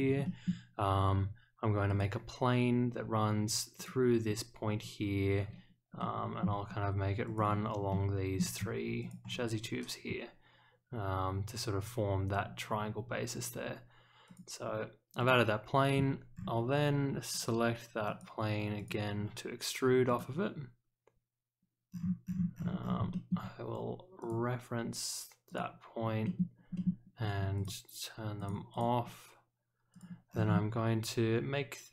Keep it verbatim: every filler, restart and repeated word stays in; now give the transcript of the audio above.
here. Um, I'm going to make a plane that runs through this point here, um, and I'll kind of make it run along these three chassis tubes here um, to sort of form that triangle basis there. So I've added that plane. I'll then select that plane again to extrude off of it. Um, I will reference that point and turn them off. Then I'm going to make